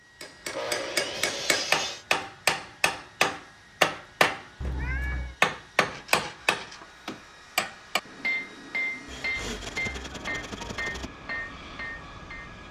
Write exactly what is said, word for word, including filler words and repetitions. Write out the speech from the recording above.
(no speech)